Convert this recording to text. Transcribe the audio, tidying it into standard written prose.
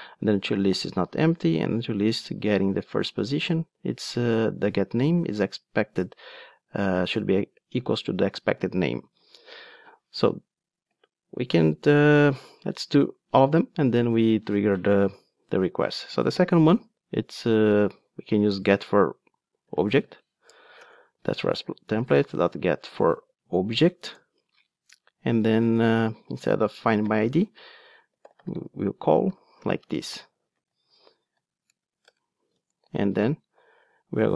and then to list is not empty, and to list getting the first position, it's the get name is expected, should be equals to the expected name. So we can let's do all of them, and then we trigger the request. So the second one, it's we can use get for object. That's REST template .get for object, and then instead of find by ID, we'll call like this, and then we are